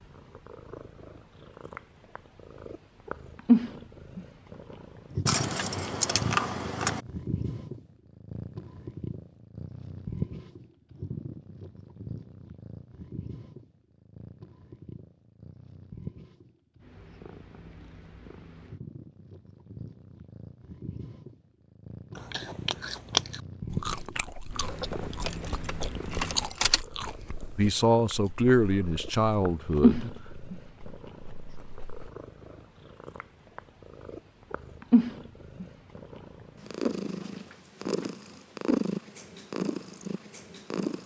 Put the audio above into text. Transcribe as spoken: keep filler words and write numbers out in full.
He saw so clearly in his childhood.